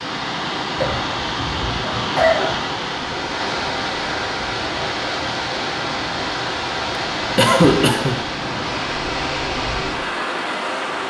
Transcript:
(no speech)